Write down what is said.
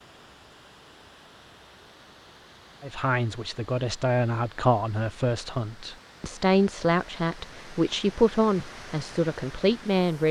Hinds which the goddess Diana had caught on her first hunt. A stained slouch hat, which she put on, and stood a complete man ready